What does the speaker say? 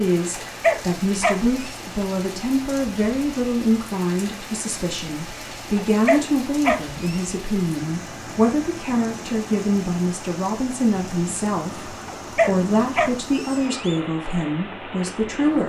is that Mr. Booth, though of a temper very little inclined to suspicion, began to waver in his opinion whether the character given by Mr. Robinson of himself, or that which the others gave of him, was the truer.